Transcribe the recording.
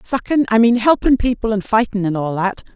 Second, helping people and fighting and all that.